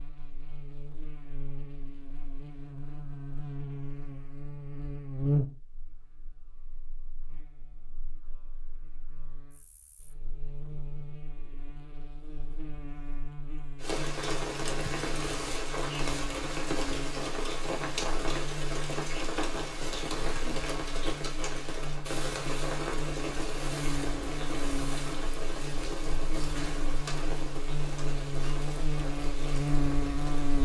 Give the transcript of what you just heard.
(no speech)